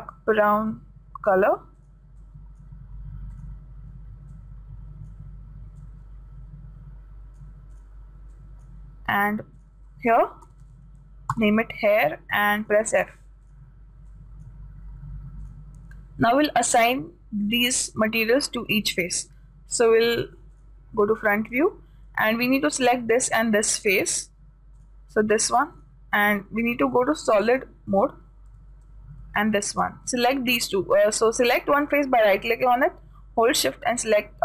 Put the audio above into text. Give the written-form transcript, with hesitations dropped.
brown color. And here name it hair and press F. Now we'll assign these materials to each face. So we'll go to front view and we need to select this and this face. So this one, and we need to go to solid mode and this one. Select these two. So select one face by right clicking on it, hold shift and select